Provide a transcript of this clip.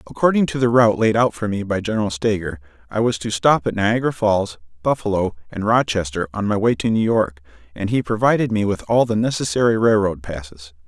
According to the route laid out for me by General Stager, I was to stop at Niagara Falls, Buffalo, and Rochester on my way to New York, and he provided me with all the necessary railroad passes.